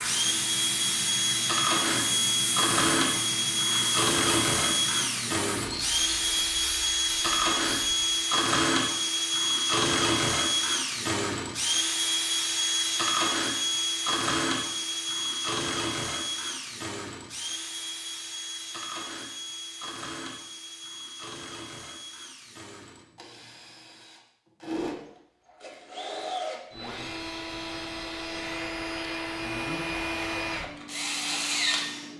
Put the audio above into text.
(no speech)